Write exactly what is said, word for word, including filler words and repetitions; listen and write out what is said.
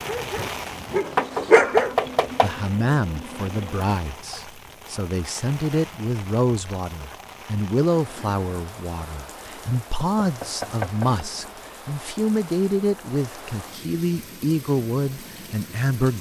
The hammam for the brides. So they scented it with rose water and willow flower water and pods of musk, and fumigated it with kakili eaglewood and amber